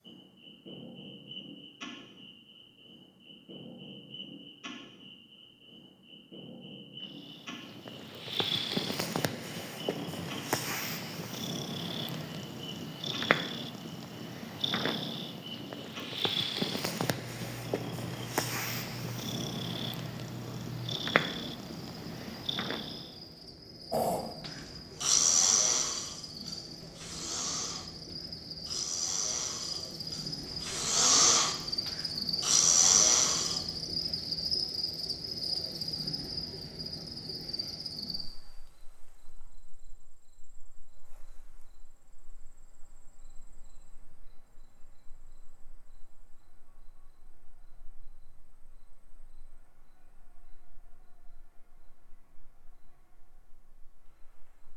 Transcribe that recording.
(no speech)